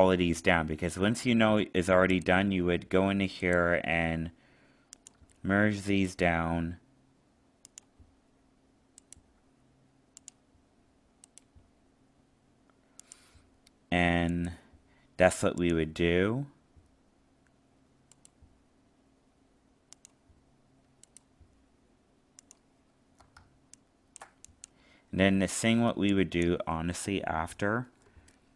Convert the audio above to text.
all of these down, because once you know is already done, you would go into here and merge these down. And that's what we would do. And then the thing what we would do, honestly, after